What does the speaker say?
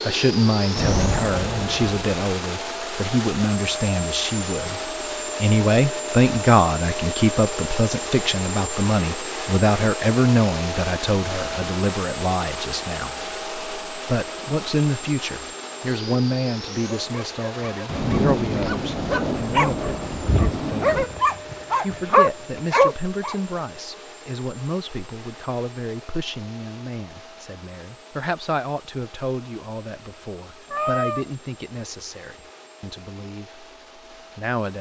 I shouldn't mind telling her when she's a bit older, but he wouldn't understand as she would. Anyway, thank God I can keep up the pleasant fiction about the money without her ever knowing that I told her a deliberate lie just now. But what's in the future? Here's one man to be dismissed already. There'll be others, and one of them. You forget that Mr. Pemberton Bryce is what most people would call a very pushing young man, said Mary. Perhaps I ought to have told you all that before, but I didn't think it necessary to believe. Nowadays,